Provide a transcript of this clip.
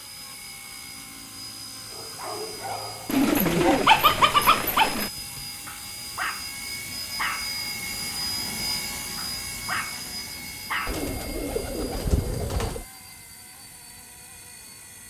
(no speech)